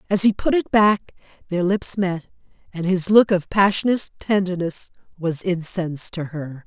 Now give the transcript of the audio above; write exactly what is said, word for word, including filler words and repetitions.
As he put it back, their lips met, and his look of passionate tenderness was incense to her.